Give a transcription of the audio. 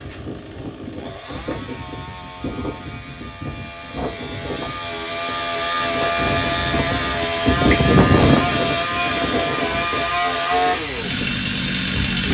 (no speech)